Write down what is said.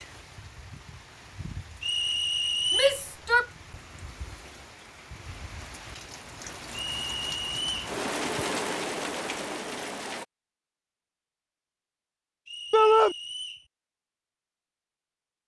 (no speech)